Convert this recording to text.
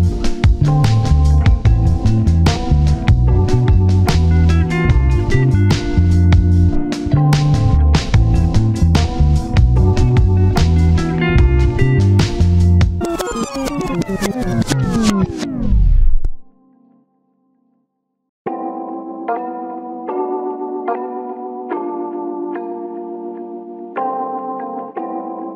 (no speech)